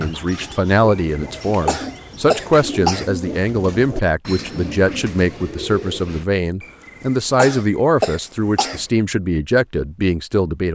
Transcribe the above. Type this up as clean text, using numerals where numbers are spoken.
reached finality in its form. Such questions as the angle of impact which the jet should make with the surface of the vane, and the size of the orifice through which the steam should be ejected, being still debatable.